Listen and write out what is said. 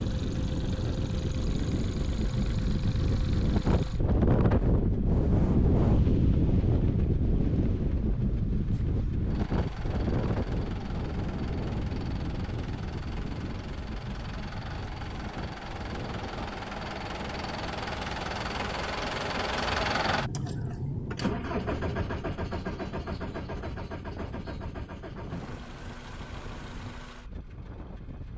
(no speech)